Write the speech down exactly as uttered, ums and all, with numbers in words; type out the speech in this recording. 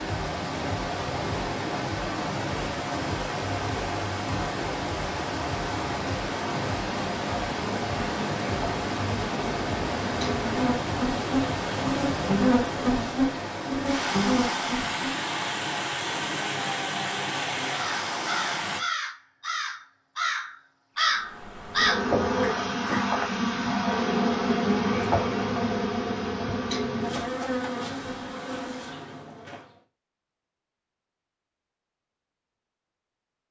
(no speech)